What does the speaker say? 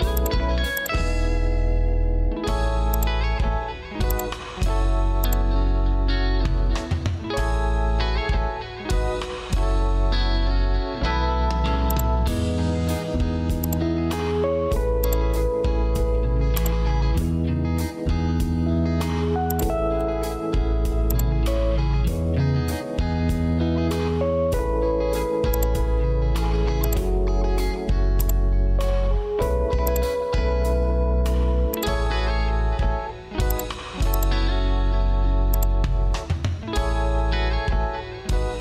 (no speech)